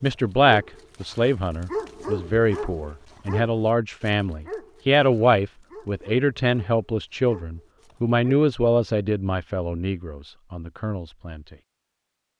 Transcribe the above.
Mr. Black, the slave hunter, was very poor and had a large family. He had a wife with 8 or 10 helpless children, whom I knew as well as I did my fellow Negroes on the Colonel's plantation.